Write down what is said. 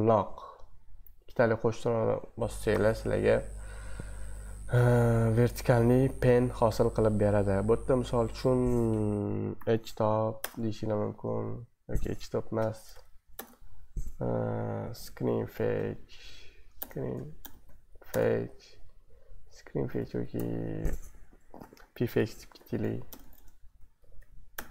Lock. Ikkitali qo'shtirnoqni bossanglar sizlarga vertikalniy pen hosil qilib beradi. Bu yerda misol uchun htop deyishinglar mumkin yoki htop emas. Screen fetch yoki pfetch deb ketinglar.